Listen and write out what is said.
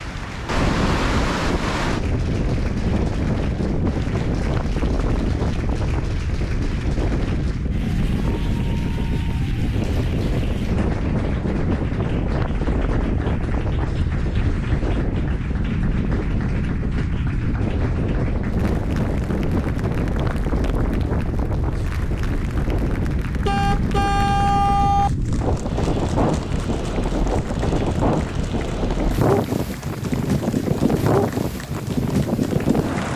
(no speech)